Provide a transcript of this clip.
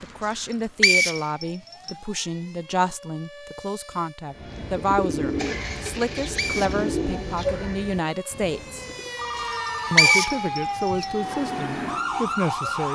The crush in the theater lobby, the pushing, the jostling, the close contact, the Wowzer, the slickest, cleverest pickpocket in the United States. My certificate so as to assist him, if necessary.